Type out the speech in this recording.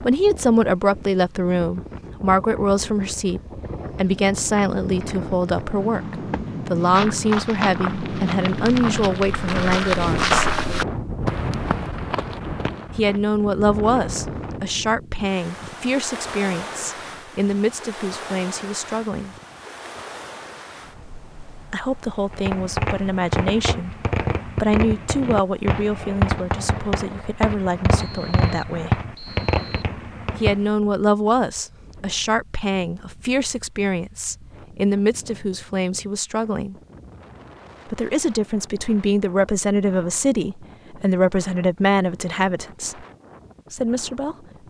When he had somewhat abruptly left the room, Margaret rose from her seat and began silently to fold up her work. The long seams were heavy and had an unusual weight for her languid arms. He had known what love was, a sharp pang, a fierce experience, in the midst of whose flames he was struggling. I hoped the whole thing was but an imagination, but I knew too well what your real feelings were to suppose that you could ever like Mr. Thornton in that way. He had known what love was, a sharp pang, a fierce experience, in the midst of whose flames he was struggling. But there is a difference between being the representative of a city and the representative man of its inhabitants, said Mr. Bell,